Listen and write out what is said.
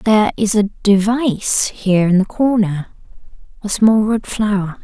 There is a device here in the corner. A small red flower.